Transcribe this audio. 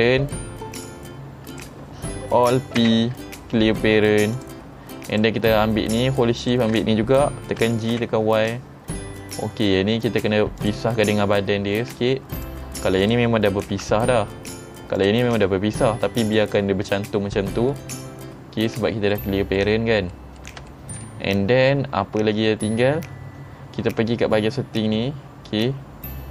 and all P clear parent, and then kita ambil ni hold shift, ambil ni juga, tekan G, tekan Y. Okey, yang ni kita kena pisahkan dengan badan dia sikit. Kalau yang ni memang dah berpisah dah. Tapi biarkan dia bercantum macam tu. Okey, sebab kita dah clear parent kan. And then apa lagi yang tinggal, kita pergi kat bahagian setting ni. Okey,